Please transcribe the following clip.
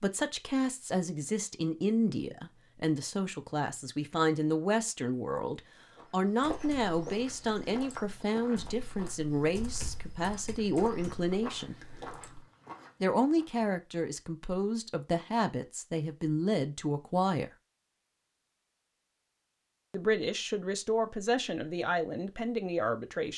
But such castes as exist in India and the social classes we find in the Western world are not now based on any profound difference in race, capacity, or inclination. Their only character is composed of the habits they have been led to acquire. The British should restore possession of the island pending the arbitration